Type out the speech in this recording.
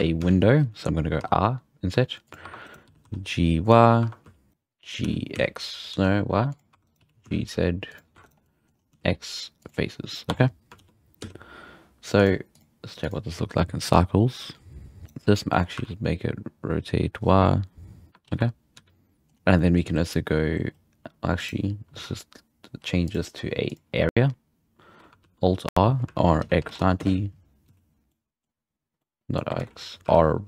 a window. So I'm going to go R instead. GY, GX, no, Y, GZ, X faces. Okay. So let's check what this looks like in cycles. This actually just make it rotate Y. Okay. And then we can also go, actually, let's just change this to a area. Alt R or X90, not X, R